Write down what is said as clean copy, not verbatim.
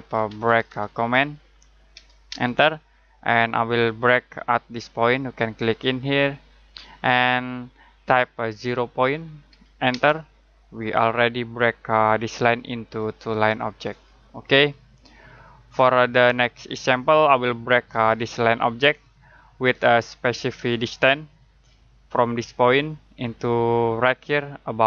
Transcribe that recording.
break comment, enter, and I will break at this point. You can click in here and type 0 point, enter. We already break this line into 2 line object. Okay, for the next example, I will break this line object with a specific distance from this point into right here about